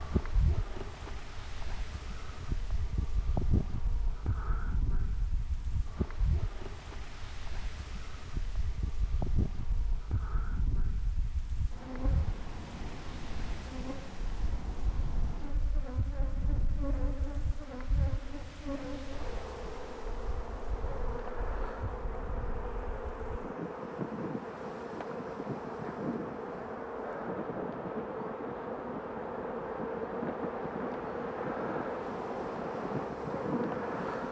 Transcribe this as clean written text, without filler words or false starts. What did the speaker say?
(no speech)